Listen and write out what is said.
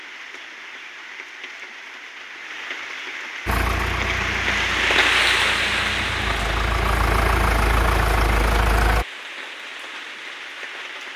(no speech)